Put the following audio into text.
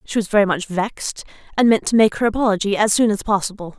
She was very much vexed, and meant to make her apology as soon as possible.